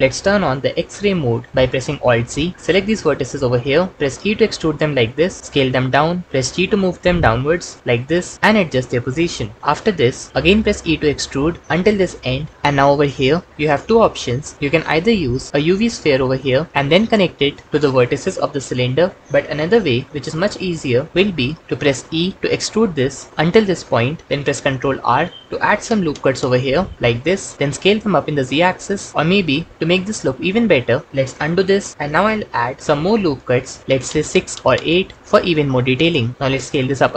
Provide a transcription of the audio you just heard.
Let's turn on the X-ray mode by pressing Alt-C. Select these vertices over here, press E to extrude them like this, scale them down, press G to move them downwards like this and adjust their position. After this, again press E to extrude until this end, and now over here you have two options. You can either use a UV sphere over here and then connect it to the vertices of the cylinder, but another way which is much easier will be to press E to extrude this until this point, then press Ctrl R to add some loop cuts over here like this, then scale them up in the Z axis, or maybe to make this look even better, let's undo this and now I'll add some more loop cuts, let's say 6 or 8 for even more detailing. Now let's scale this up